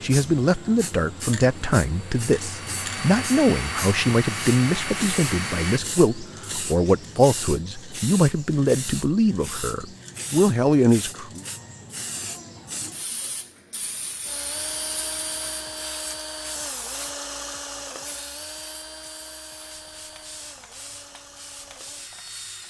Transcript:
she has been left in the dark from that time to this, not knowing how she might have been misrepresented by Miss Gwilt, or what falsehoods you might have been led to believe of her. Will Halley and his crew...